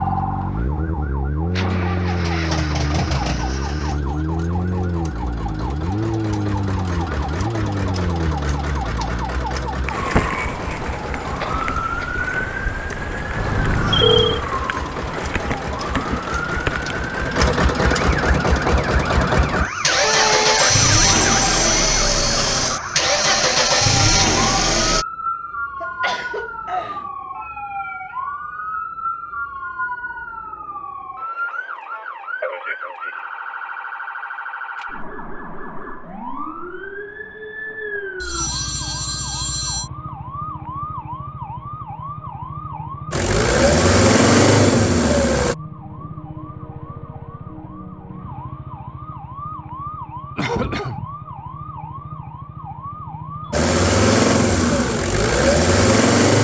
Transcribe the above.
(no speech)